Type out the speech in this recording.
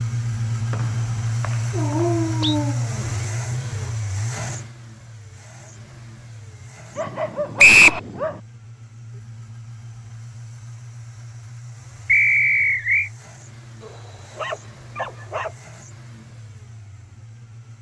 (no speech)